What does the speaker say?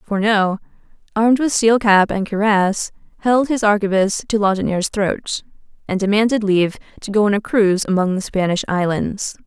Fourneau, armed with steel cap and cuirass, held his arquebus to Laudonniere's throat, and demanded leave to go on a cruise among the Spanish islands.